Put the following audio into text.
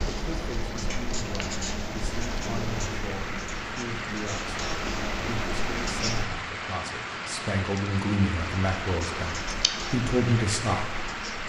Spangled and gleaming like a mackerel's back. He told me to stop.